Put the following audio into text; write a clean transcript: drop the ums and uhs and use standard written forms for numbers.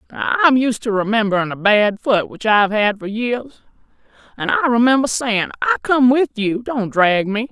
I'm used to remembering a bad foot, which I've had for years. And I remember saying, I come with you, don't drag me.